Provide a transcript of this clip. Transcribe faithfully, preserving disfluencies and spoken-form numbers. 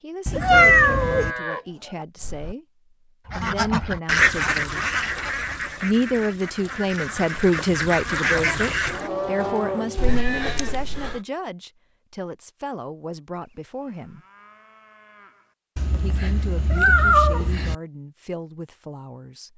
He listened very carefully to what each had to say, and then pronounced his verdict. Neither of the two claimants had proved his right to the bracelet, therefore it must remain in the possession of the judge till its fellow was brought before him. He came to a beautiful shady garden filled with flowers.